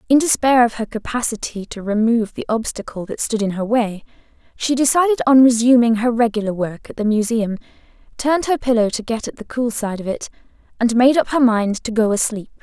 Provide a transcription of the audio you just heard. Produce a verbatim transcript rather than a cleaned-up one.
In despair of her capacity to remove the obstacle that stood in her way, she decided on resuming her regular work at the museum, turned her pillow to get at the cool side of it, and made up her mind to go asleep.